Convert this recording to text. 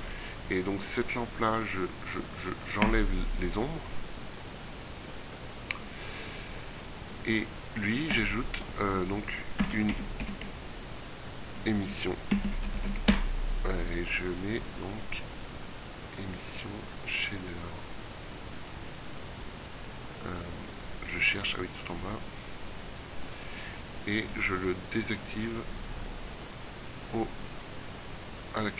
Et donc cette lampe-là, j'enlève les ombres. Et lui, j'ajoute donc une émission. Et je mets donc émission shader. Je cherche, ah oui, tout en bas. Et je le désactive à la